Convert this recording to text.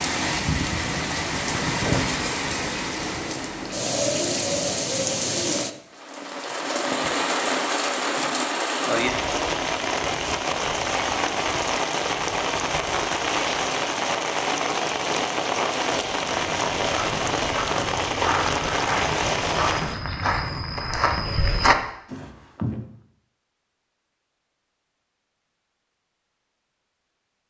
Oh yeah.